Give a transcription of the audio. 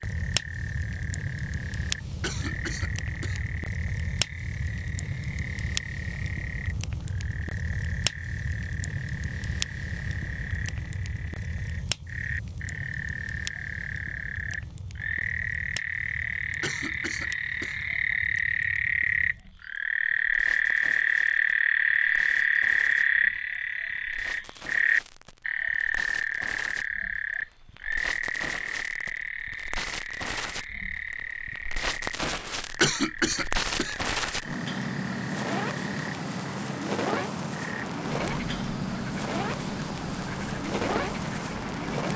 (no speech)